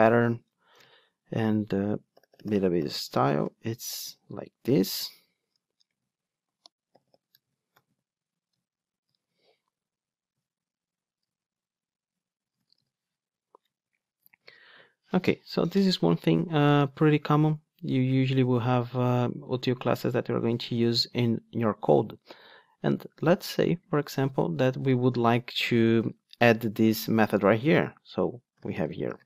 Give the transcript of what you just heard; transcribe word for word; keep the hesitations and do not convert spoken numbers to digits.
pattern and the database style, it's like this. Okay, so this is one thing uh, pretty common. You usually will have uh, O T O classes that you're going to use in your code. And let's say, for example, that we would like to add this method right here. So we have here